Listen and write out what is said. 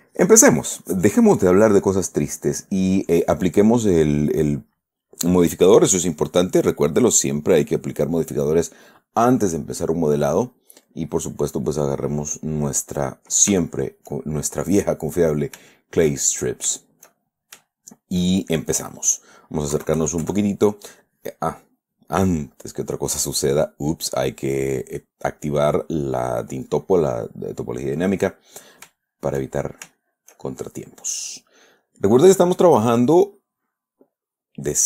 Empecemos. Dejemos de hablar de cosas tristes y apliquemos el modificador. Eso es importante. Recuérdelo, siempre hay que aplicar modificadores antes de empezar un modelado. Y por supuesto, pues agarremos nuestra vieja confiable Clay Strips. Y empezamos. Vamos a acercarnos un poquitito. Antes que otra cosa suceda, hay que activar la Tintopo, la topología dinámica, para evitar contratiempos. Recuerda que estamos trabajando de